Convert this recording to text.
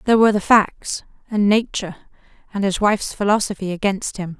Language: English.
There were the facts, and nature, and his wife's philosophy against him.